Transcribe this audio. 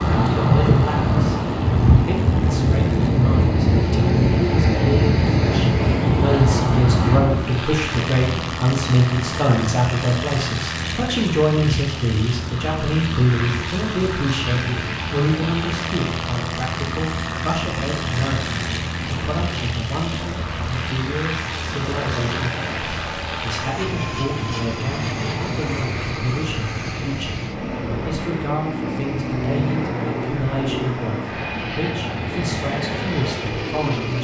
Push the great uncemented stones out of their places. Such enjoyments as these, the Japanese breweries cannot be appreciated or even understood by the practical, rush-ahead Americans, the product of the wonderful material civilization of ours. This habit of thought in their accounts for automatic provision for the future, and disregard for things pertaining to the accumulation of wealth, which, if it strikes curiously, following